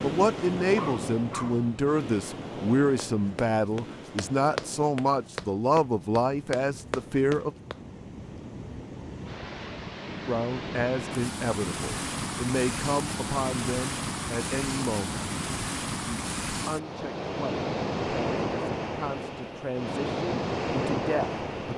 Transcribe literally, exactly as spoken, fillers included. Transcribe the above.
But what enables them to endure this wearisome battle is not so much the love of life as the fear of round as inevitable. It may come upon them at any moment. Unchecked life, constant transition into death.